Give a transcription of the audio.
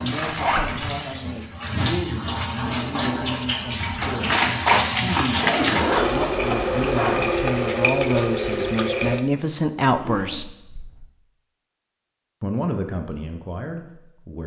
Rose's most magnificent outburst. When one of the company inquired,